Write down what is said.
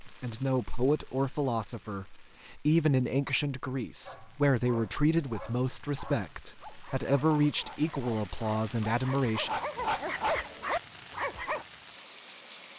and no poet or philosopher, even in ancient Greece, where they were treated with most respect, had ever reached equal applause and admiration.